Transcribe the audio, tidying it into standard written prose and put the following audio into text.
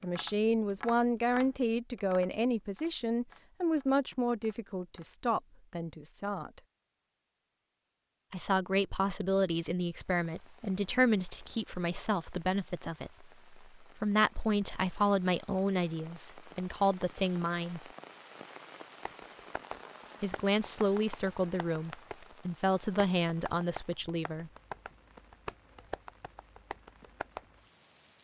The machine was one guaranteed to go in any position and was much more difficult to stop than to start. I saw great possibilities in the experiment and determined to keep for myself the benefits of it. From that point, I followed my own ideas and called the thing mine. His glance slowly circled the room and fell to the hand on the switch lever.